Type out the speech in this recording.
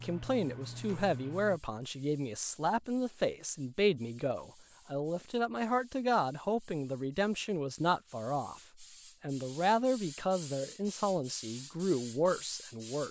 complained it was too heavy, whereupon she gave me a slap in the face, and bade me go. I lifted up my heart to God, hoping the redemption was not far off, and the rather because their insolency grew worse and worse.